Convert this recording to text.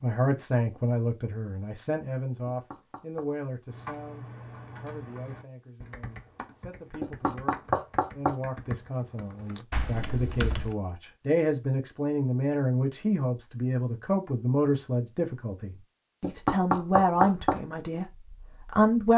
My heart sank when I looked at her, and I sent Evans off in the whaler to sound, cover the ice anchors again, set the people to work, and walk disconsolately back to the Cape to watch. Day has been explaining the manner in which he hopes to be able to cope with the motor sledge difficulty. You need to tell me where I'm to go, my dear, and where